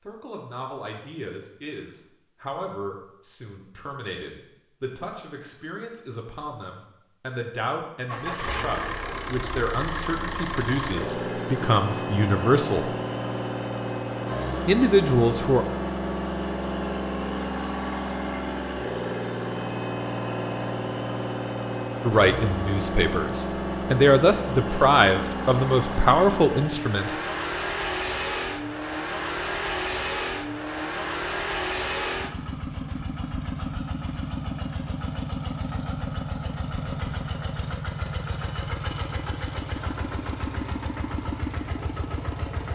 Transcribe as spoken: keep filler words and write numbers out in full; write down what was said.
circle of novel ideas is, however, soon terminated; the touch of experience is upon them, and the doubt and mistrust which their uncertainty produces becomes universal. Individuals who are write in the newspapers, and they are thus deprived of the most powerful instrument